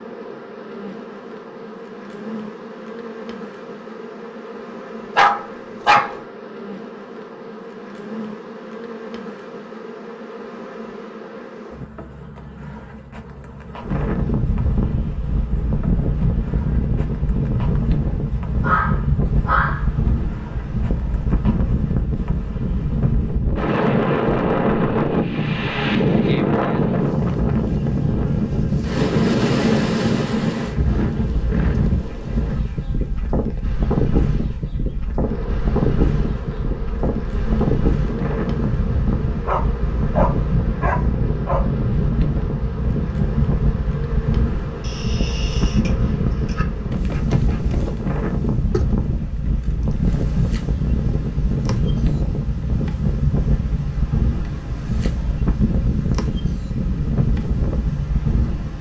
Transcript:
(no speech)